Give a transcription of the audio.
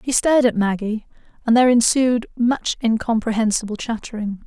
He stared at Maggie, and there ensued much incomprehensible chattering.